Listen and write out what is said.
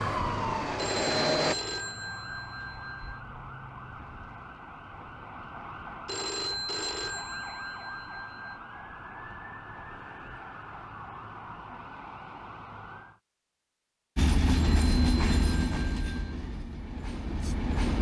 (no speech)